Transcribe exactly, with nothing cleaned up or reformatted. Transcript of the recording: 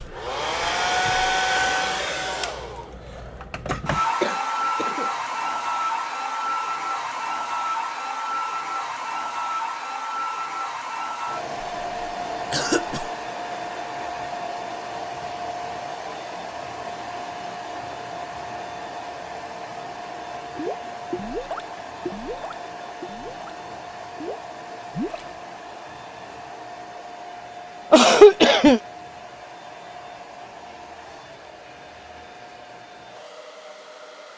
(no speech)